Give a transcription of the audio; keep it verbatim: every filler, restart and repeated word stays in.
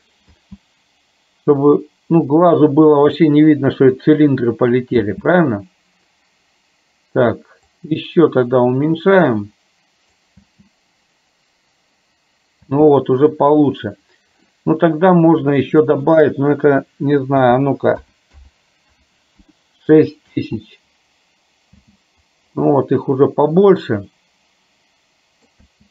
чтобы, ну, глазу было вообще не видно, что это цилиндры полетели, правильно? Так, еще тогда уменьшаем. Ну вот, уже получше. Ну тогда можно еще добавить, ну это, не знаю, а ну-ка, шесть тысяч. Ну вот, их уже побольше.